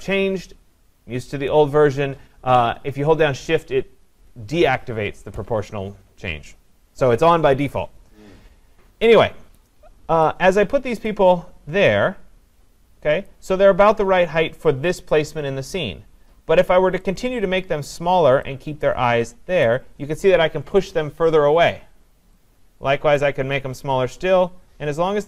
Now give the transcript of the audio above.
changed. I'm used to the old version. If you hold down Shift, it deactivates the proportional change. So it's on by default. Anyway, as I put these people there, okay, so they're about the right height for this placement in the scene. But if I were to continue to make them smaller and keep their eyes there, you can see that I can push them further away. Likewise, I can make them smaller still. And as long as